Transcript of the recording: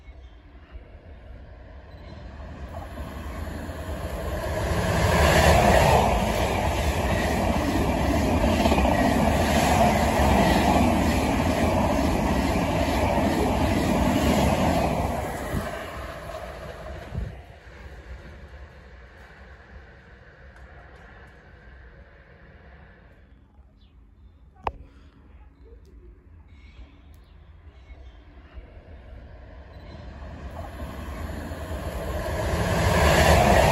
(no speech)